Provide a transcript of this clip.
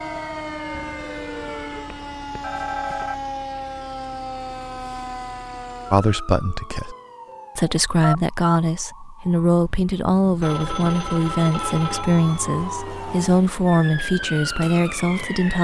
Father's button to kiss. To describe that goddess in a role painted all over with wonderful events and experiences, his own form and features by their exalted intelligence.